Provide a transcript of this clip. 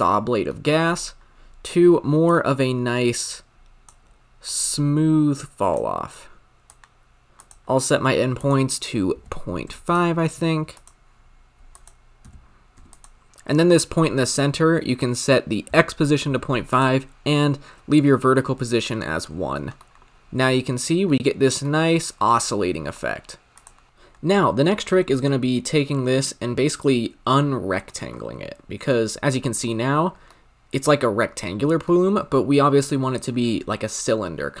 thaw blade of gas to more of a nice smooth fall off. I'll set my endpoints to 0.5, I think. And then this point in the center, you can set the X position to 0.5 and leave your vertical position as 1. Now you can see we get this nice oscillating effect. Now, the next trick is going to be taking this and basically unrectangling it, because as you can see now, it's like a rectangular plume, but we obviously want it to be like a cylinder